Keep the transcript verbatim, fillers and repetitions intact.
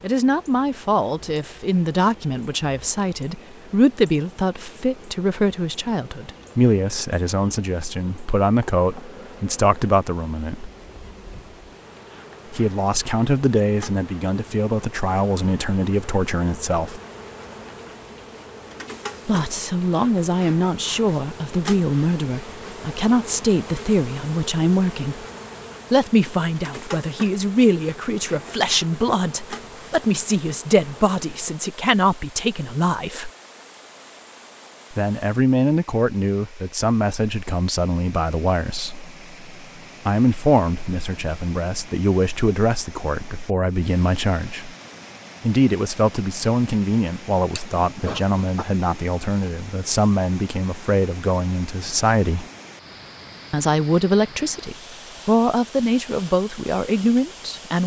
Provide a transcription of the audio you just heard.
It is not my fault if, in the document which I have cited, Rouletabille thought fit to refer to his childhood." Milius, at his own suggestion, put on the coat and stalked about the room in it. He had lost count of the days and had begun to feel that the trial was an eternity of torture in itself. "But so long as I am not sure of the real murderer, I cannot state the theory on which I am working. Let me find out whether he is really a creature of flesh and blood. Let me see his dead body, since it cannot be taken alive." Then every man in the court knew that some message had come suddenly by the wires. "I am informed, Mister Chaffanbrass, that you wish to address the court before I begin my charge." Indeed, it was felt to be so inconvenient, while it was thought that gentlemen had not the alternative, that some men became afraid of going into society. "As I would of electricity, for of the nature of both we are ignorant, and